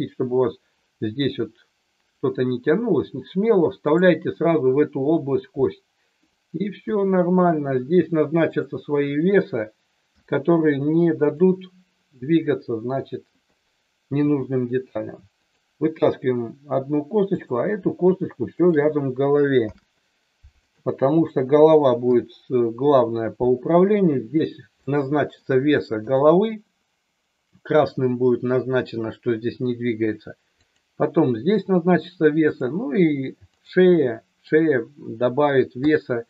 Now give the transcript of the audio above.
И чтобы у вас здесь вот что-то не тянулось, смело вставляйте сразу в эту область кость. И все нормально. Здесь назначатся свои веса, которые не дадут двигаться, значит, ненужным деталям. Вытаскиваем одну косточку, а эту косточку все вяжем в голове. Потому что голова будет главная по управлению. Здесь назначится веса головы. Красным будет назначено, что здесь не двигается. Потом здесь назначится веса. Ну и шея добавит веса